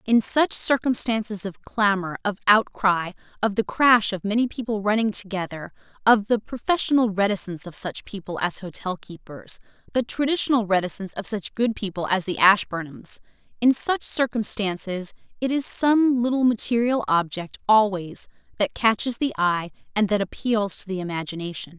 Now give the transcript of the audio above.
In such circumstances of clamor, of outcry, of the crash of many people running together, of the professional reticence of such people as hotel keepers, the traditional reticence of such good people as the Ashburnhams, in such circumstances, it is some little material object always that catches the eye and that appeals to the imagination.